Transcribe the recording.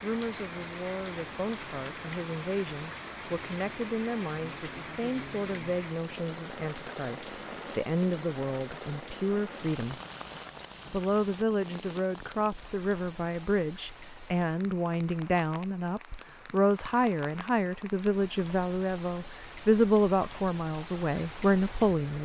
Rumors of the War of the Bonaparte and his invasion were connected in their minds with the same sort of vague notions of Antichrist, the end of the world, and pure freedom. Below the village the road crossed the river by a bridge, and, winding down and up, rose higher and higher to the village of Valluevo, visible about 4 miles away, where Napoleon